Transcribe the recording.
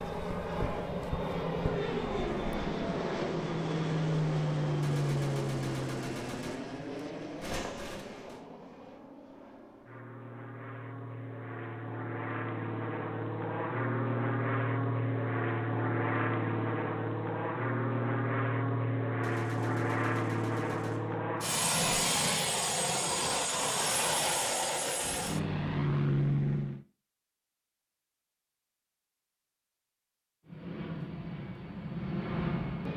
(no speech)